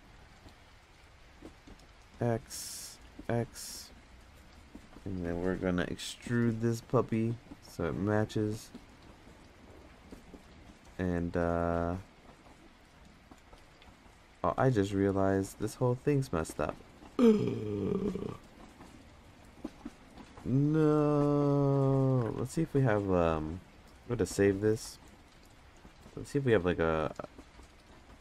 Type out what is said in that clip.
X, X, and then we're gonna extrude this puppy so it matches, and oh, I just realized this whole thing's messed up. No, let's see if we have I'm gonna save this. Let's see if we have like a